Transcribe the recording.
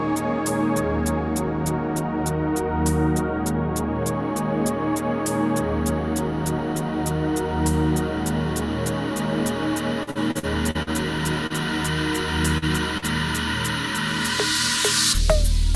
(no speech)